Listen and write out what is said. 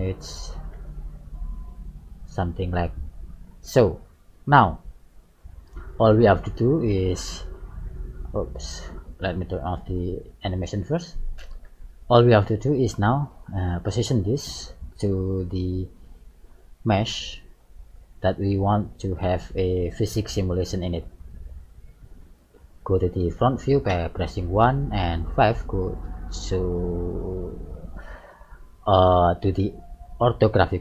It's something like so. Now all we have to do is, let me turn off the animation first. All we have to do is now position this to the mesh that we want to have a physics simulation in it. Go to the front view by pressing 1 and 5. Go to the orthographic